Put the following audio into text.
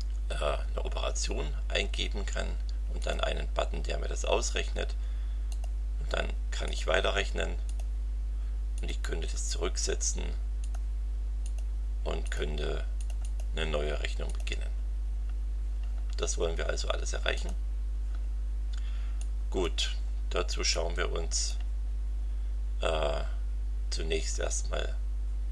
eine Operation eingeben kann und dann einen Button, der mir das ausrechnet. Und dann kann ich weiterrechnen und ich könnte das zurücksetzen und könnte eine neue Rechnung beginnen. Das wollen wir also alles erreichen. Gut, dazu schauen wir uns zunächst erstmal